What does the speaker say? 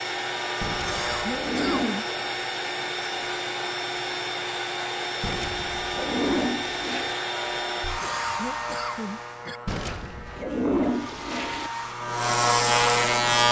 (no speech)